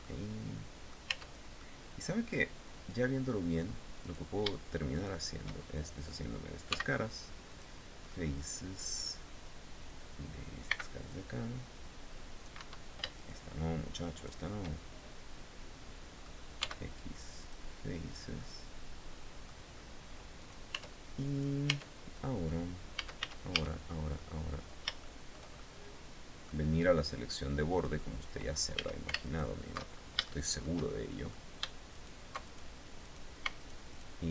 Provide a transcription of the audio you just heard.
Y sabe que ya viéndolo bien, lo que puedo terminar haciendo es deshaciéndome de estas caras, faces, de estas caras de acá. Esta no, muchacho, esta no. X faces. Y ahora venir a la selección de borde, como usted ya se habrá imaginado, estoy seguro de ello.